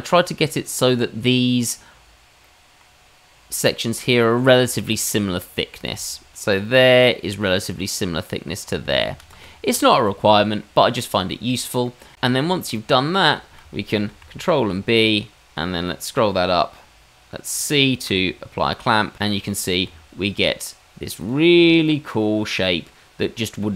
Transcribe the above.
tried to get it so that these sections here are relatively similar thickness. So there is relatively similar thickness to there. It's not a requirement, but I just find it useful. And then once you've done that, we can Control and B, and then let's scroll that up. Let's C to apply a clamp, and you can see we get this really cool shape that just wouldn't